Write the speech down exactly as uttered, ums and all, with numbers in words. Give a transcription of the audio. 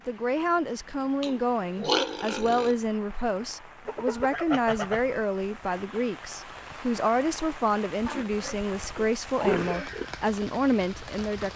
The greyhound is comely in going, as well as in repose, was recognized very early by the Greeks, whose artists were fond of introducing this graceful animal as an ornament in their decorations.